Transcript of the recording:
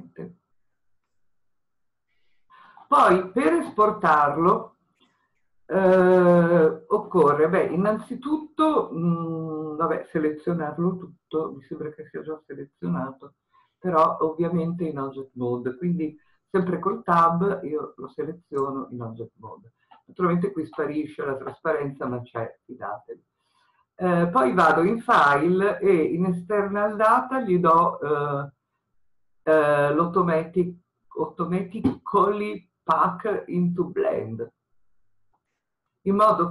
Poi per esportarlo occorre, innanzitutto selezionarlo tutto, mi sembra che sia già selezionato, però ovviamente in Object Mode, quindi sempre col Tab io lo seleziono in Object Mode. Naturalmente qui sparisce la trasparenza, ma c'è, fidatevi. Poi vado in File e in External Data gli do l'Automatically Pack into Blend, in modo